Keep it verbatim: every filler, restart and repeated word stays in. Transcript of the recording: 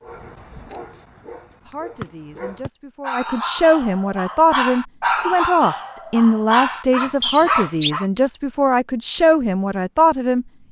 heart disease, and just before I could show him what I thought of him, he went off. In the last stages of heart disease, and just before I could show him what I thought of him,